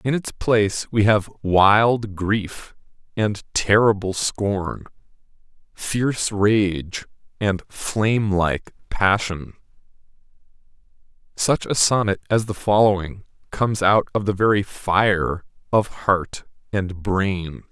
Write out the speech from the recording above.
In its place, we have wild grief and terrible scorn, fierce rage and flame-like passion. Such a sonnet as the following comes out of the very fire of heart and brain.